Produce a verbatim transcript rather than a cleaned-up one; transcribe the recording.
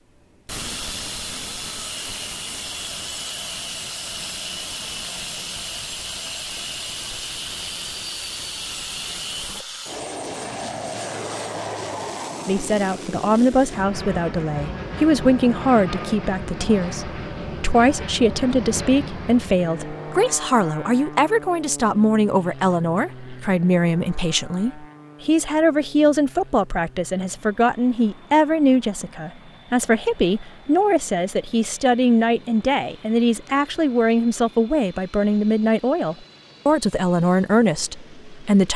He set out for the omnibus house without delay. He was winking hard to keep back the tears. Twice she attempted to speak and failed. "Grace Harlow, are you ever going to stop mourning over Eleanor?" cried Miriam impatiently. He's head over heels in football practice and has forgotten he ever knew Jessica. As for Hippie, Nora says that he's studying night and day and that he's actually worrying himself away by burning the midnight oil. Words with Eleanor in earnest, and the